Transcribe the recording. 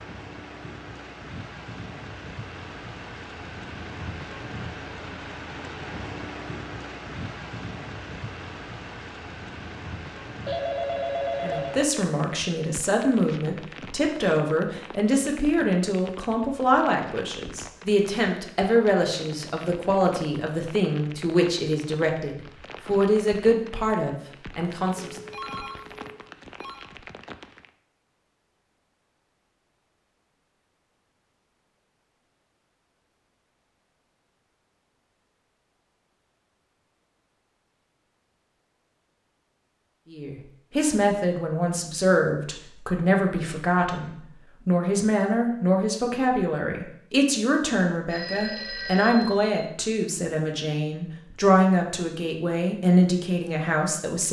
At this remark, she made a sudden movement, tipped over, and disappeared into a clump of lilac bushes. The attempt ever relishes of the quality of the thing to which it is directed, for it is a good part of, and constitutes. His method, when once observed, could never be forgotten, nor his manner, nor his vocabulary. "It's your turn, Rebecca, and I'm glad, too," said Emma Jane, drawing up to a gateway and indicating a house that was